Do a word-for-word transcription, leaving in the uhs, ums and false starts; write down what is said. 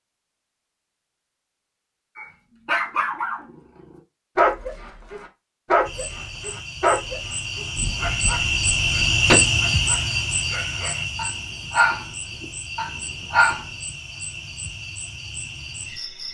(no speech)